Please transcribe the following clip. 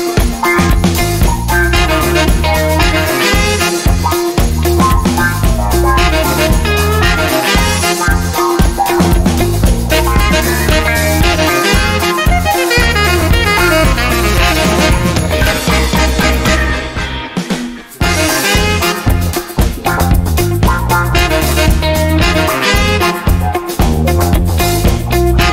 (no speech)